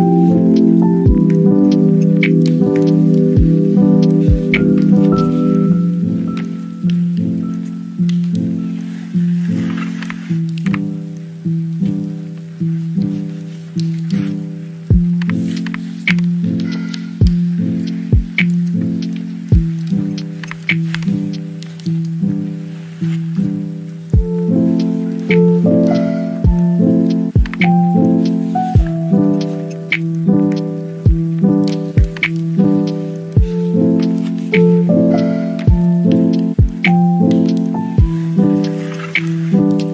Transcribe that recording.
(no speech)